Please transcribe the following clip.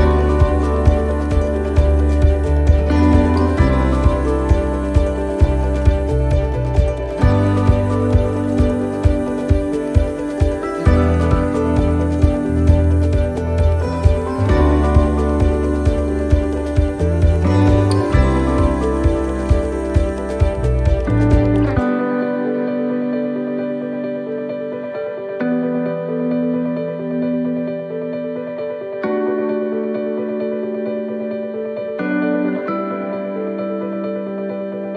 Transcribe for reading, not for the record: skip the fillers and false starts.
(no speech)